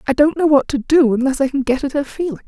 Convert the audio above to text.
I don't know what to do unless I can get at her feelings.